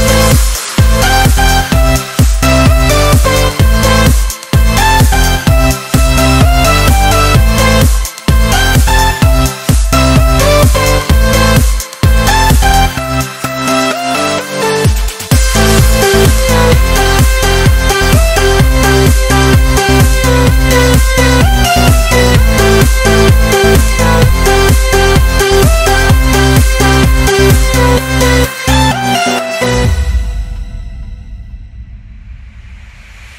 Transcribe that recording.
(no speech)